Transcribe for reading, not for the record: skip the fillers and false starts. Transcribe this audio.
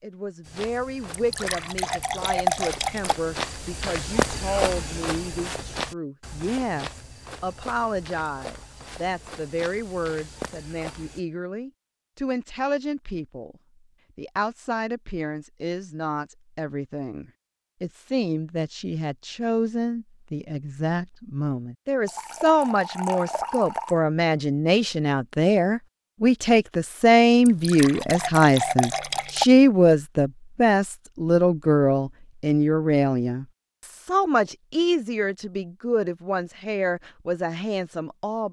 It was very wicked of me to fly into a temper because you told me the truth. Yes, apologize. That's the very word, said Matthew eagerly. To intelligent people, the outside appearance is not everything. It seemed that she had chosen the exact moment. There is so much more scope for imagination out there. We take the same view as Hyacinth. She was the best little girl in Euralia. So much easier to be good if one's hair was a handsome auburn.